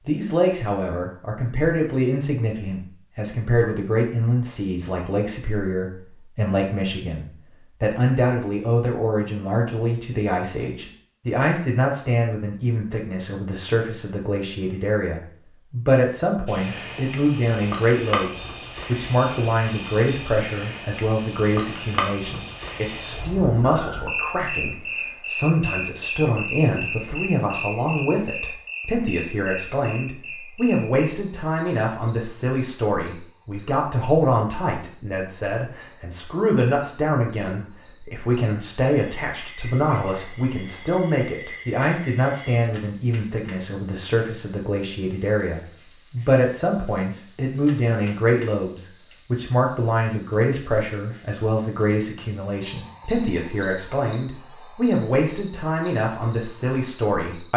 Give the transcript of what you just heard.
These lakes, however, are comparatively insignificant as compared with the great inland seas like Lake Superior and Lake Michigan, that undoubtedly owe their origin largely to the Ice Age. The ice did not stand with an even thickness over the surface of the glaciated area, but at some point it moved down in great loads, which marked the lines of greatest pressure as well as the greatest accumulation. Its steel muscles were cracking. Sometimes it stood on end, the three of us along with it. Pentheus here exclaimed, "We have wasted time enough on this silly story. We've got to hold on tight," Ned said, "and screw the nuts down again. If we can stay attached to the Nautilus, we can still make it." The ice did not stand with an even thickness over the surface of the glaciated area, but at some points it moved down in great loads, which marked the lines of greatest pressure as well as the greatest accumulation. Pentheus here exclaimed, "We have wasted time enough on this silly story."